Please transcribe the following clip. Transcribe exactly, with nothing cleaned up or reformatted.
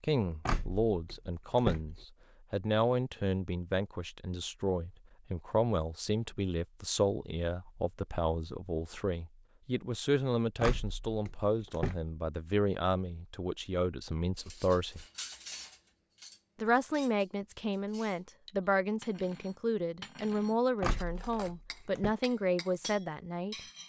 King, Lords, and Commons had now in turn been vanquished and destroyed, and Cromwell seemed to be left the sole heir of the powers of all three. Yet were certain limitations still imposed on him by the very army to which he owed its immense authority. The rustling magnates came and went, the bargains had been concluded, and Romola returned home, but nothing grave was said that night.